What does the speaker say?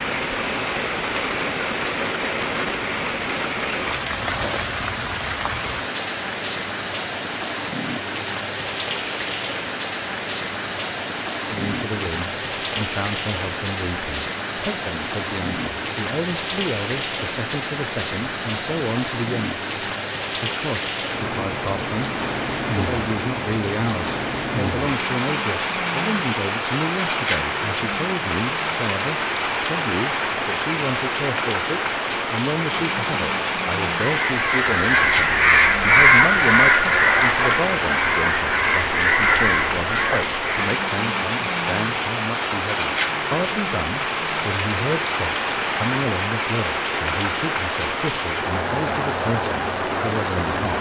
Into the room and found her husband weeping. "Take them," said the uncle. "The eldest for the eldest, the second for the second, and so on to the youngest." "Of course," replied Parkman, "the baby is not really ours. It belongs to an ogress. A woman gave it to me yesterday, and she told me, father, to tell you that she wanted her forfeit, and when was she to have it? I was Bellfius the Administrator, and had money in my pocket into the bargain," he went on, flapping his paws while he spoke, to make Kenneth understand how much he had eaten. Hardly done, when he heard steps coming along the floor, so he hid himself quickly in a place of the curtain. There was only 1/2